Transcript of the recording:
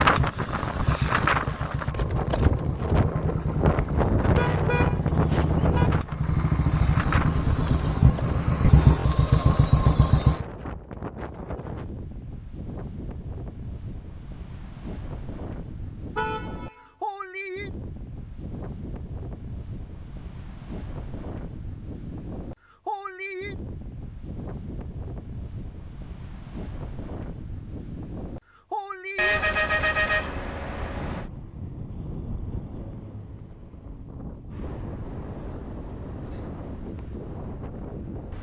(no speech)